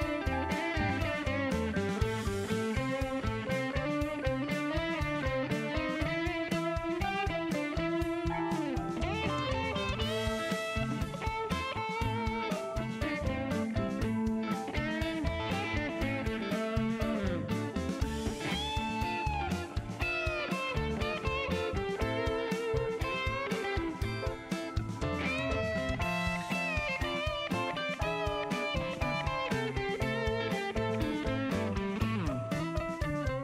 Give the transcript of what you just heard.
(no speech)